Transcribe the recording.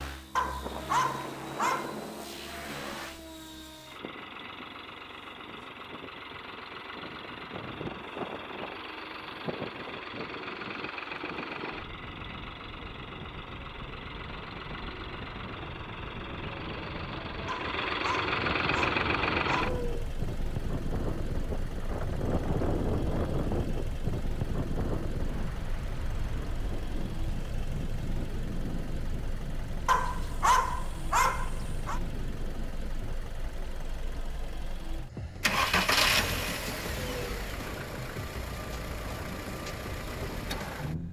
(no speech)